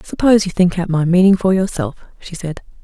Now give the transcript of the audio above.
"Suppose you think out my meaning for yourself," she said.